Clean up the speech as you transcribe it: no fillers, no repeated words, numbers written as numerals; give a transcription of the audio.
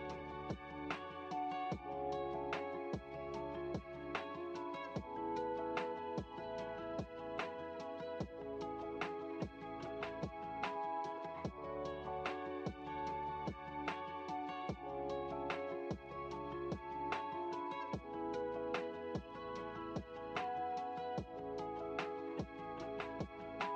(no speech)